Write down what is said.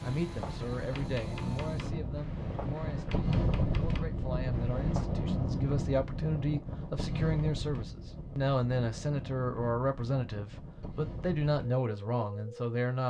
I meet them, sir, every day. The more I see of them, the more I speak, the more grateful I am that our institutions give us the opportunity of securing their services. Now and then a senator or a representative, but they do not know it is wrong, and so they are not